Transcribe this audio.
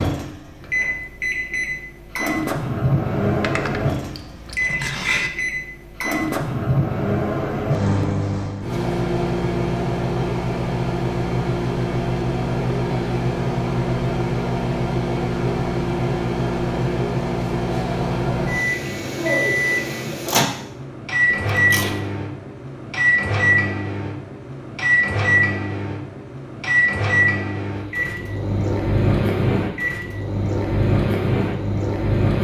(no speech)